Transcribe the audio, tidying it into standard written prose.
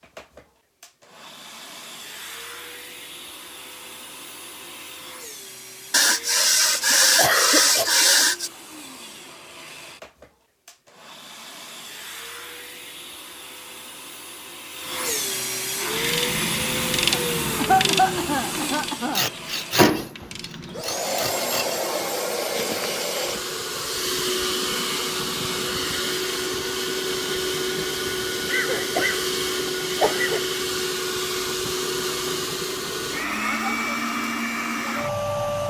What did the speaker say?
(no speech)